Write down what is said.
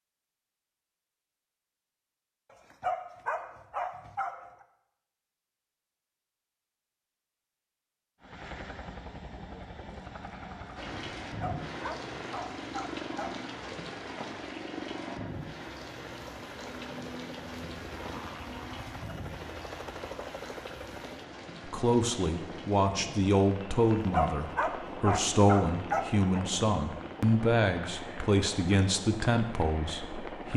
Closely watched the old toad mother, her stolen human son, in bags placed against the tent poles.